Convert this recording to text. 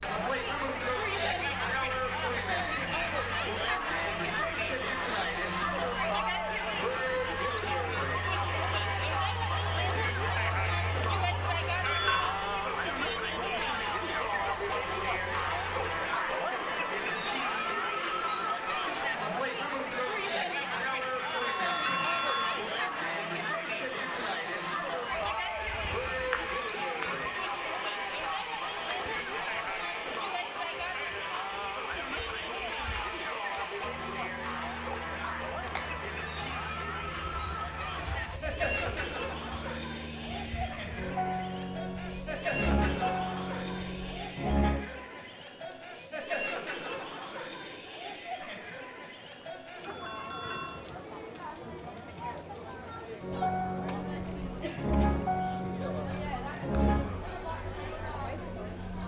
(no speech)